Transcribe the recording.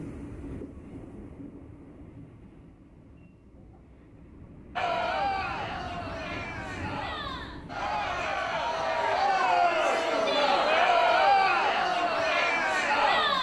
(no speech)